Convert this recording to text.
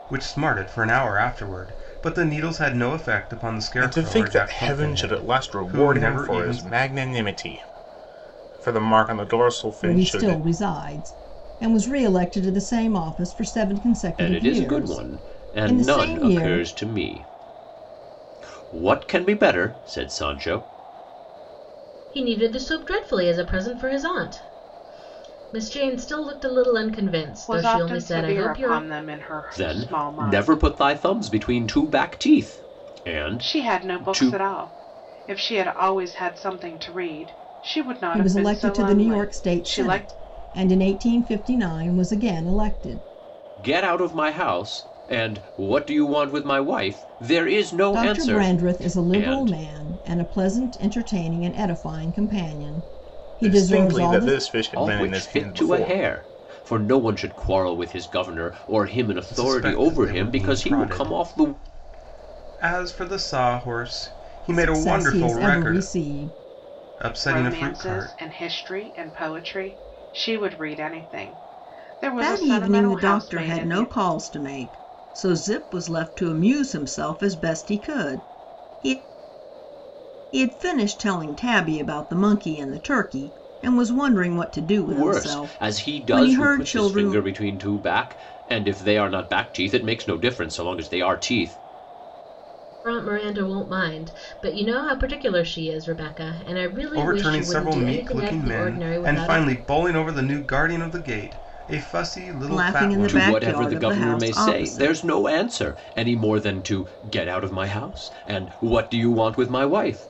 which smarted for an hour afterward, but the needles had no effect upon the Scarecrow. And to think that Heaven should at last reward him for his magnanimity, for the mark on the dorsal fin he still resides, and was re-elected to the same office for 7 consecutive years. And it is a good one, and none occurs to me. What can be better? Said Sancho. He needed the soap dreadfully as a present for his aunt. Miss Jane still looked a little unconvinced, though she only said, I hope you're... Then, never put thy thumbs between 2 back teeth. And... She had no books at all. If she had always had something to read, she would not have been so lonely. He was elected to the New York State Senate, and in 1859 was again elected. Get out of my house, and what do you want with my wife? There is no answer. Dr. Brandreth is a liberal man, and a pleasant, entertaining, and edifying companion. He deserves all that this fish had been in his hand to a hair, for no one should quarrel with his governor or him in authority over him, because he would come off the... As for the sawhorse, he made a wonderful record, upsetting a fruit cart. And history and poetry, she would read anything. There was that evening the doctor had no calls to make, so Zip was left to amuse himself as best he could. He had finished telling Tabby about the monkey and the turkey, and was wondering what to do with himself. As he does who puts his finger between 2 back, and if they are not back teeth, it makes no difference so long as they are teeth. Aunt Miranda won't mind, but you know how particular she is, Rebecca, and I really overturning several meek-looking men, and finally bowling over the new guardian of the gate, a fussy little fat woman. To whatever the governor may say, there's no answer, any more than to get out of my house, and what do you want with my wife?